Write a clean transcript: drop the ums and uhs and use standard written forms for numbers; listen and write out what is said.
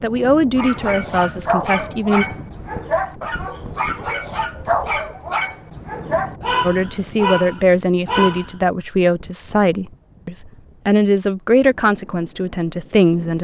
that we owe a duty to ourselves is confessed even in order to see whether it bears any affinity to that which we owe to society, and it is of greater consequence to attend to things than to